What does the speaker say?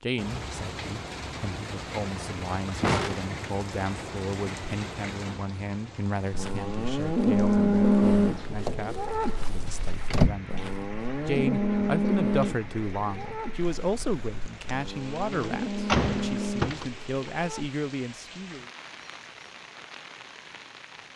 Jane, said he, and he looked almost blind to on the cold damp floor with a penny candle in one hand and rather scanty shirt tails and a nightcap with a study for November. Jane, I've been a duffer too long. She was also great in catching water rats, which she seized and killed as eagerly and speedily.